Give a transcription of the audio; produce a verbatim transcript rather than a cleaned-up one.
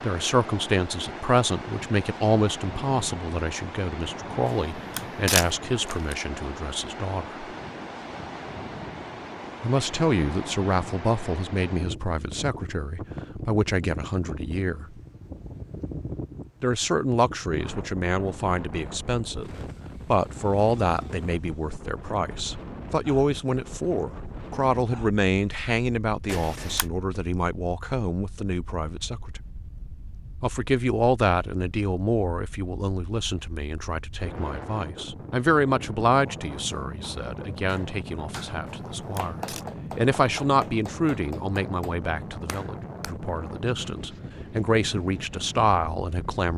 There are circumstances at present which make it almost impossible that I should go to Mister Crawley and ask his permission to address his daughter. I must tell you that Sir Raffle Buffle has made me his private secretary, by which I get a hundred a year. There are certain luxuries which a man will find to be expensive, but for all that they may be worth their price. Thought you always went at four. Cradle had remained hanging about the office in order that he might walk home with the new private secretary. I'll forgive you all that and a deal more if you will only listen to me and try to take my advice. I'm very much obliged to you, sir, he said, again taking off his hat to the squire. And if I shall not be intruding, I'll make my way back to the village, through part of the distance. And Grace had reached a stile and had clambered